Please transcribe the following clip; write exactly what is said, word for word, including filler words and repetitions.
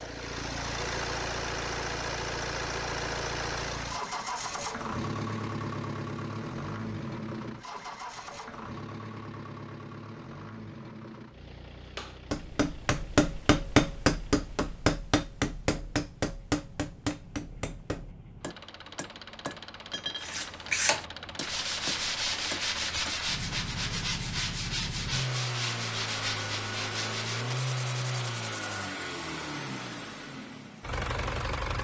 (no speech)